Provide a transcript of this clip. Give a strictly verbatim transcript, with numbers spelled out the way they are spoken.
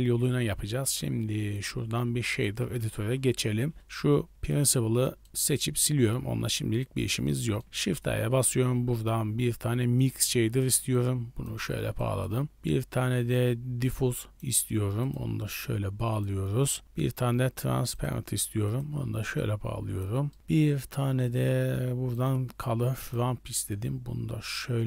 yoluyla yapacağız. Şimdi şuradan bir shader editöre geçelim. Şu principle'ı seçip siliyorum. Onunla şimdilik bir işimiz yok. Shift A'ya basıyorum. Buradan bir tane mix shader istiyorum. Bunu şöyle bağladım. Bir tane de diffuse istiyorum. Onu da şöyle bağlıyoruz. Bir tane de transparent istiyorum. Onu da şöyle bağlıyorum. Bir tane de buradan color ramp istedim. Bunu da şöyle